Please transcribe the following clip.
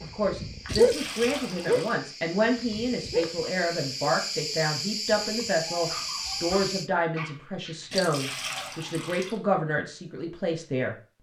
Of course, this was granted him at once, and when he and his faithful Arab embarked, they found heaped up in the vessel stores of diamonds and precious stones, which the grateful governor had secretly placed there.